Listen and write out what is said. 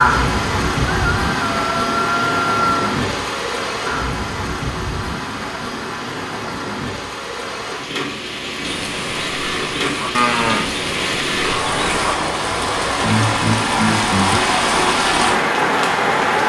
(no speech)